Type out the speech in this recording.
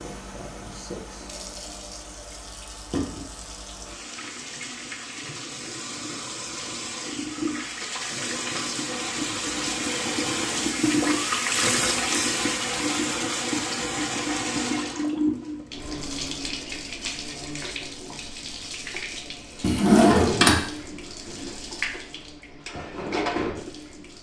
6.